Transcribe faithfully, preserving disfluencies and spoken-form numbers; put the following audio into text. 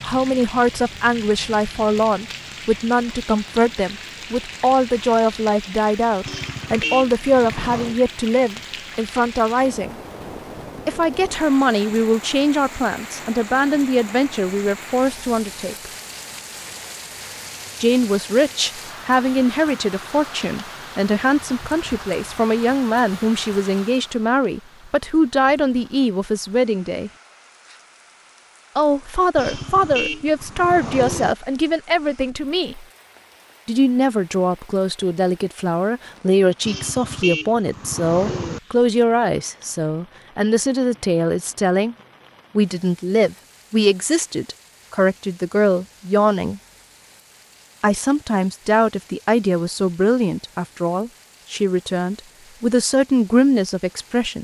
How many hearts of anguish lie forlorn, with none to comfort them, with all the joy of life died out, and all the fear of having yet to live in front arising. If I get her money, we will change our plans and abandon the adventure we were forced to undertake. Jane was rich, having inherited a fortune and a handsome country place from a young man whom she was engaged to marry, but who died on the eve of his wedding day. "Oh, father, father, you have starved yourself and given everything to me." Did you never draw up close to a delicate flower, lay your cheek softly upon it, so, close your eyes, so, and listen to the tale it's telling? "We didn't live, we existed," corrected the girl, yawning. "I sometimes doubt if the idea was so brilliant, after all," she returned, with a certain grimness of expression.